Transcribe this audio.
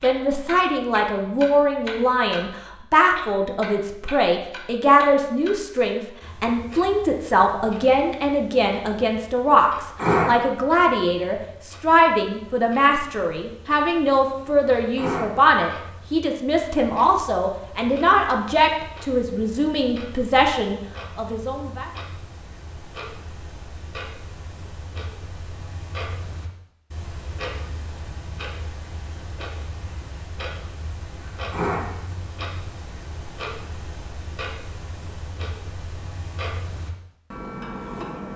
and reciting like a roaring lion baffled of its prey, it gathers new strength and flings itself again and again against the rocks, like a gladiator striving for the mastery. Having no further use for Bonnet, he dismissed him also, and did not object to his resuming possession of his own vessel.